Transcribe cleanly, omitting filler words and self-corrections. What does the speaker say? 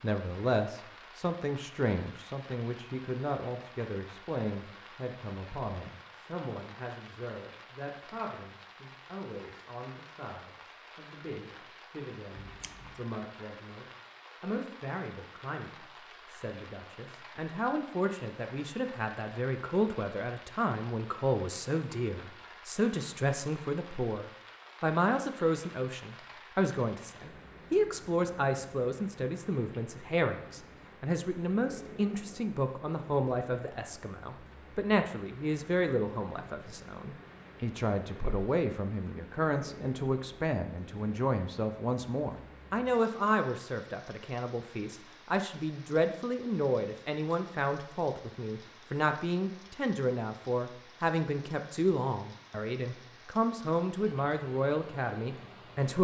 Nevertheless, something strange, something which he could not altogether explain, had come upon him. Someone has observed that Providence is always on the side of the baby. "Dividends," remarked Reginald. "A most variable climate," said the Duchess. "And how unfortunate that we should have had that very cold weather at a time when coal was so dear, so distressing for the poor. By miles of frozen ocean, I was going to say, he explores ice floes and studies the movements of herrings, and has written a most interesting book on the home life of the Eskimo. But naturally, he has very little home life of his own." He tried to put away from him the occurrence, and to expand and to enjoy himself once more. "I know if I were served up at a cannibal feast, I should be dreadfully annoyed if anyone found fault with me for not being tender enough, or having been kept too long married, and comes home to admire the Royal Academy, and to